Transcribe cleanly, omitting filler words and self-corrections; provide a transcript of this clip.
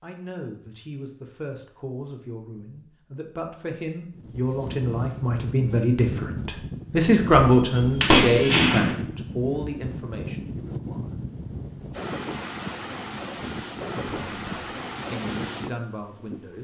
I know that he was the first cause of your ruin, and that but for him your lot in life might have been very different." Mrs. Grumbleton gave Grant all the information he required. In Mr. Dunbar's window